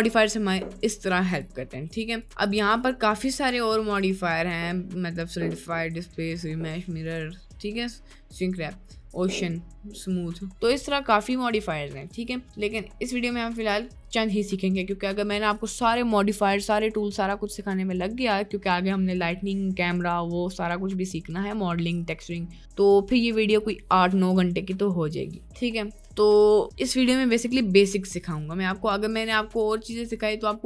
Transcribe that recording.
Modifier हमें इस तरह हेल्प करते हैं, ठीक है। अब यहाँ पर काफ़ी सारे और मॉडिफायर हैं, मतलब सॉलिडिफाइड, डिस्प्लेस, मैश, मिरर, ठीक है, स्विंग रैप, ओशन, स्मूथ, तो इस तरह काफ़ी मॉडिफायर्स हैं, ठीक है। लेकिन इस वीडियो में हम फिलहाल चंद ही सीखेंगे, क्योंकि अगर मैंने आपको सारे मॉडिफायर, सारे टूल, सारा कुछ सिखाने में लग गया, क्योंकि आगे हमने लाइटनिंग, कैमरा, वो सारा कुछ भी सीखना है, मॉडलिंग, टेक्सचरिंग, तो फिर ये वीडियो कोई 8-9 घंटे की तो हो जाएगी, ठीक है। तो इस वीडियो में बेसिकली बेसिक्स सिखाऊंगा मैं आपको। अगर मैंने आपको और चीज़ें सिखाई तो आपको